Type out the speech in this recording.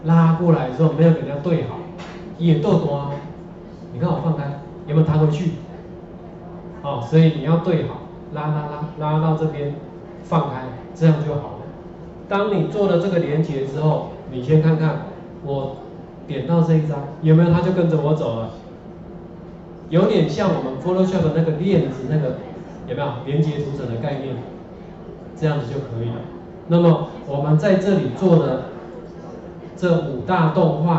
拉过来的时候没有给它对好，也豆多，你看我放开，有没有弹回去？哦，所以你要对好，拉到这边，放开，这样就好了。当你做了这个连结之后，你先看看我点到这一张有没有，它就跟着我走了，有点像我们 Photoshop 的那个链子那个有没有连结图层的概念？这样子就可以了。那么我们在这里做的这5大动画。